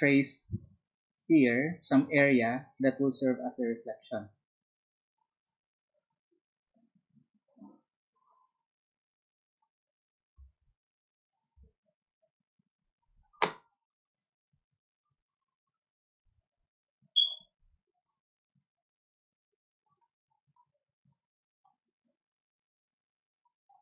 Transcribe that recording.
trace here some area that will serve as the reflection.